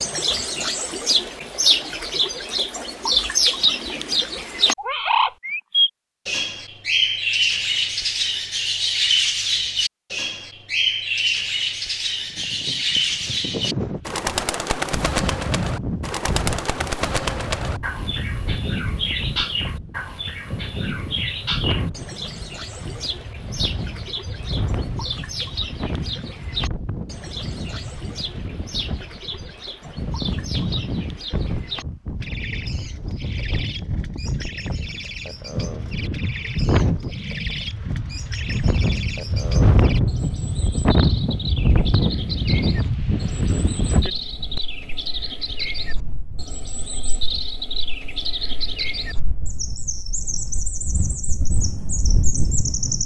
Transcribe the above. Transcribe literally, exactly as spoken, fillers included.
(no speech)